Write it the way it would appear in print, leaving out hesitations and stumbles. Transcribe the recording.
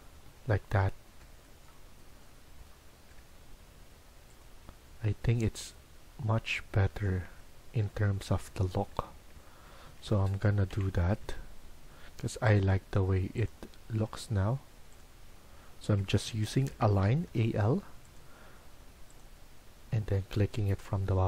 like that. I think it's much better in terms of the look, so I'm gonna do that because I like the way it looks now. So I'm just using align AL and then clicking it from the bottom.